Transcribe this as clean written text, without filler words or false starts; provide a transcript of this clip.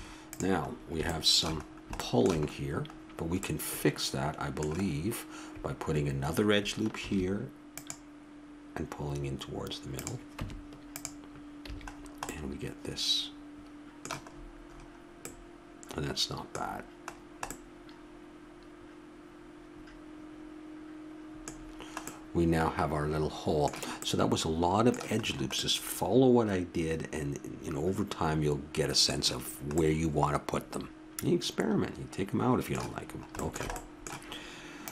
Now we have some pulling here, but we can fix that, I believe, by putting another edge loop here and pulling in towards the middle. And we get this. And that's not bad. We now have our little hole. So that was a lot of edge loops. Just follow what I did, and over time you'll get a sense of where you want to put them. You experiment. You take them out if you don't like them. Okay.